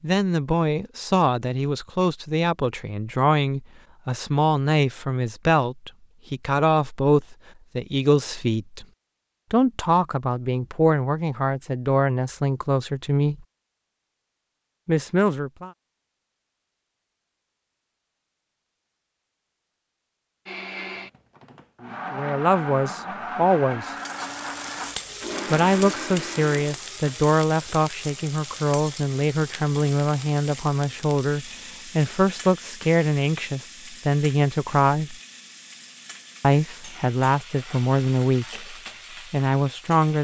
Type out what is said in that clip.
Then the boy saw that he was close to the apple tree, and drawing a small knife from his belt, he cut off both the eagle's feet. "Don't talk about being poor and working hard," said Dora, nestling closer to me. Miss Mills replied, "Where love was, all was." But I looked so serious that Dora left off shaking her curls and laid her trembling little hand upon my shoulder, and first looked scared and anxious, then began to cry. Life had lasted for more than a week, and I was stronger